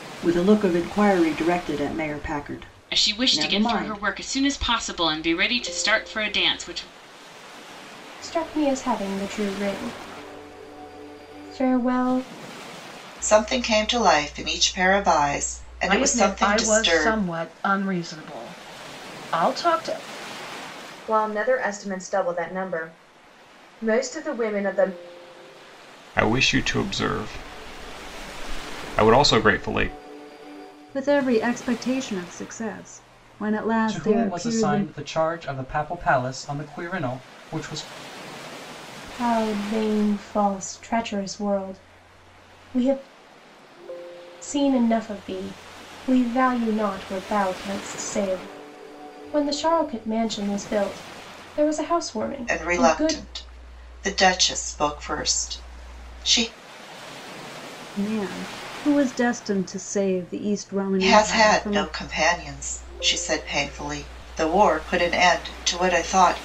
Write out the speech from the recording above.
with a look of inquiry directed at Mayor Packard. She wished to get through her work as soon as possible and be ready to start for a dance, which struck me as having the true ring. Farewell. Something came to life in each pair of eyes, and it was something disturbed. I was somewhat unreasonable. I'll talk to... While nether estimates double that number, most of the women of the... I wish you to observe. I would also gratefully... With every expectation of success, when at last to whom was assigned the charge of the Papal Palace on the Quirinal, which was... How vain, false, treacherous world. We have seen enough of thee. We value not what thou canst save. When the Charlcote mansion was built, there was a housewarming. And reluctant, the Duchess spoke first. She... Man, who was destined to save the East Roman Empire has had no companions, she said painfully. The war put an end to what I thought